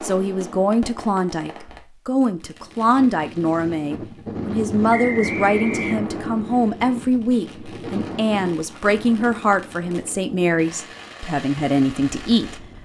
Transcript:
So he was going to Klondike, Nora May, when his mother was writing to him to come home every week, and Anne was breaking her heart for him at St. Mary's, having had anything to eat,